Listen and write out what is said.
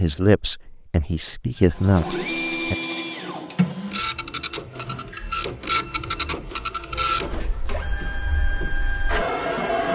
his lips, and he speaketh not.